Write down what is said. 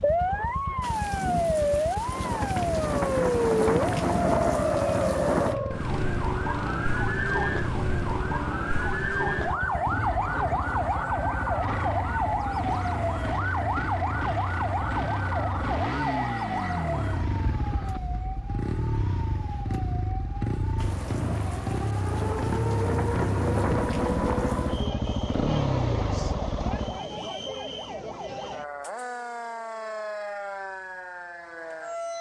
(no speech)